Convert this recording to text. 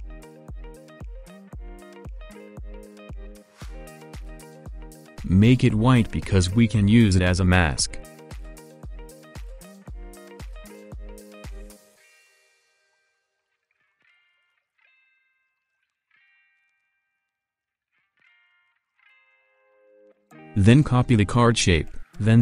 Make it white because we can use it as a mask. Then copy the card shape, then